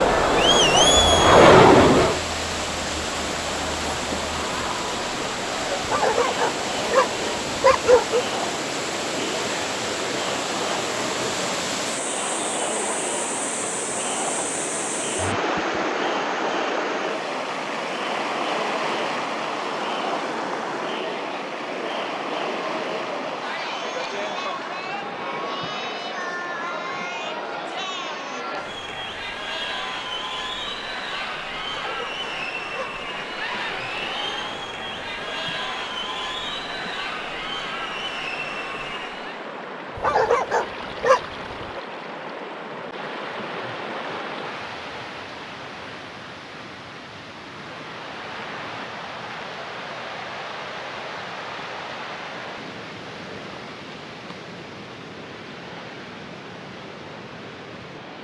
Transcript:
(no speech)